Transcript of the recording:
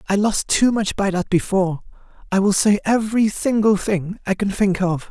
I lost too much by that before. I will say every single thing I can think of.